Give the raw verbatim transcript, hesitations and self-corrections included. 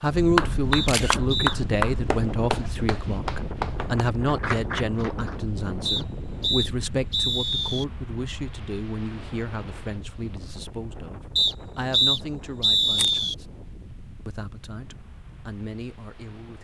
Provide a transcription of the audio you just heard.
Having wrote for we by the felucca today that went off at three o'clock, and have not yet General Acton's answer, with respect to what the court would wish you to do when you hear how the French fleet is disposed of, I have nothing to write by chance, with appetite, and many are ill with